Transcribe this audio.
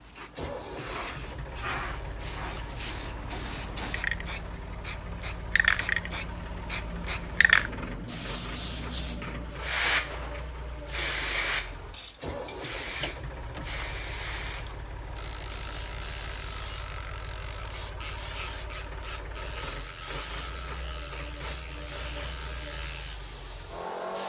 (no speech)